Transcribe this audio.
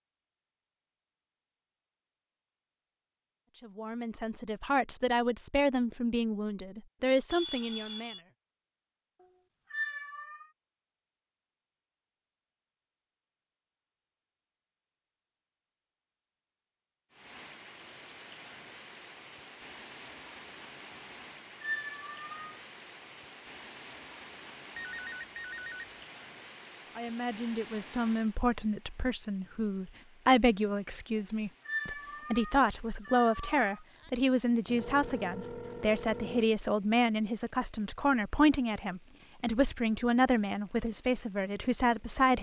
Of warm and sensitive hearts that I would spare them from being wounded. There is something in your manner. I imagined it was some important person who... I beg you will excuse me. And he thought, with a glow of terror, that he was in the Jew's house again. There sat the hideous old man in his accustomed corner, pointing at him, and whispering to another man with his face averted, who sat beside him.